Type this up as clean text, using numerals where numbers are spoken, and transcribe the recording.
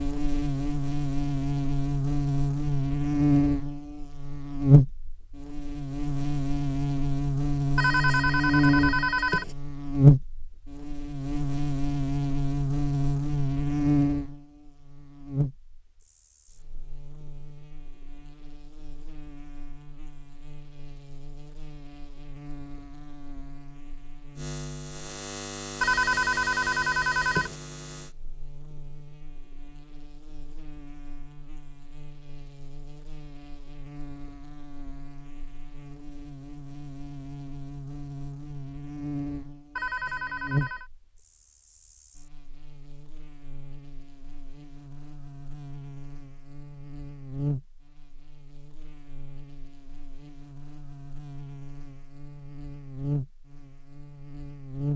(no speech)